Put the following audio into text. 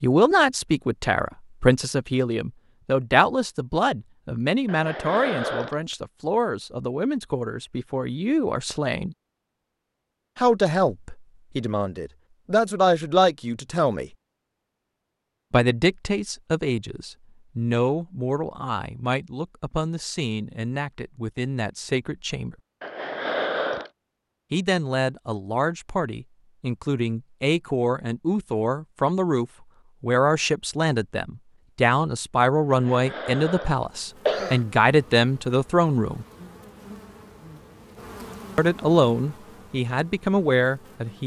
You will not speak with Tara, Princess of Helium, though doubtless the blood of many Manatorians will drench the floors of the women's quarters before you are slain." "How to help?" he demanded. "That's what I should like you to tell me." "By the dictates of ages, no mortal eye might look upon the scene enacted within that sacred chamber." He then led a large party, including Acor and Uthor, from the roof, where our ships landed them, down a spiral runway into the palace, and guided them to the throne room. Alone, he had become aware that he